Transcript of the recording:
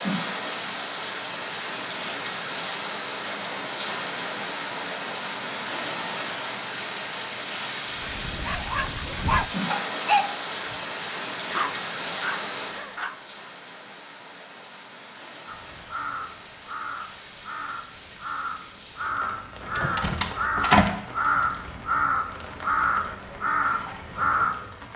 (no speech)